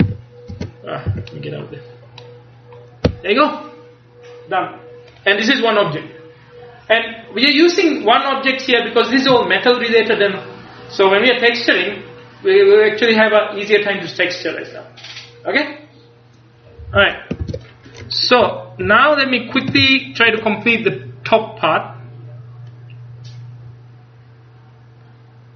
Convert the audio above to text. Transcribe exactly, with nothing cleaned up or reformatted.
Ah, let me get out there. There you go. Done. And this is one object. And we are using one object here because this is all metal related, and so when we are texturing, we will actually have an easier time to texturize that. Okay? Alright. So now let me quickly try to complete the top part.